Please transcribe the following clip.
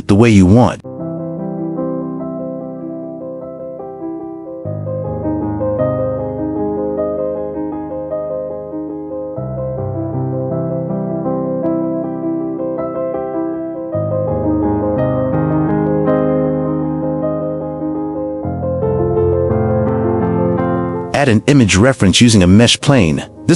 the way you want. Add an image reference using a mesh plane.